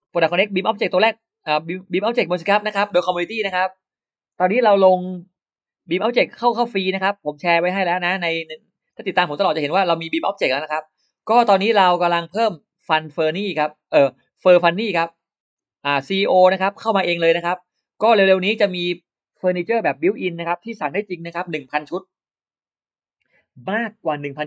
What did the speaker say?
Product Connect Beam Object ตัวแรกBeam Object บน Scrap นะครับโดย Community นะครับตอนนี้เราลง Beam Object เข้าฟรีนะครับผมแชร์ไว้ให้แล้วนะในถ้าติดตามผมตลอดจะเห็นว่าเรามี Beam Object แล้วนะครับก็ตอนนี้เรากำลังเพิ่ม Fund Funny ครับFunny ครับCEO นะครับเข้ามาเองเลยนะครับก็เร็วๆนี้จะมีเฟอร์นิเจอร์แบบ Built-in นะครับที่สั่งได้จริงนะครับ 1,000 ชุดมากกว่า 1,000